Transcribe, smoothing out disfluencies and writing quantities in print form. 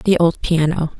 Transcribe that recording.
The old piano.